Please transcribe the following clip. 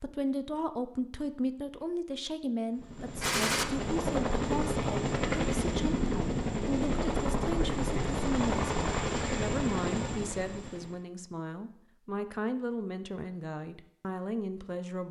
But when the door opened to admit not only the shaggy man, but stood also in the glass cave, there was a Gentile, who looked at the strange visitors in amazement. "Never mind," he said with his winning smile, "my kind little mentor and guide, smiling in pleasurable